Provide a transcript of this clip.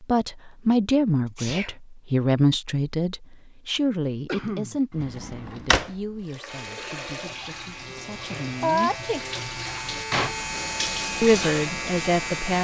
"But, my dear Margaret," he remonstrated, "surely it isn't necessary that you yourself should visit such a man." Quivered as at the